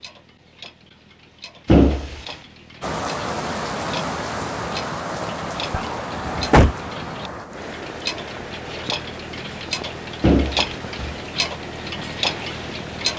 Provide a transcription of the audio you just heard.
(no speech)